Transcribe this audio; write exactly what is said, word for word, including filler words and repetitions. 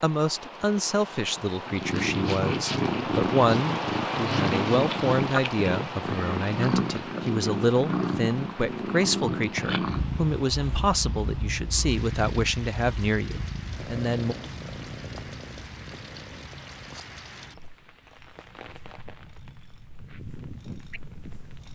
A most unselfish little creature she was, but one who had a well-formed idea of her own identity. She was a little, thin, quick, graceful creature, whom it was impossible that you should see without wishing to have near you. And then